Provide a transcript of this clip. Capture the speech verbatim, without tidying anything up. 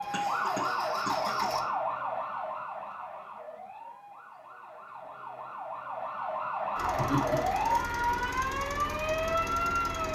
(no speech)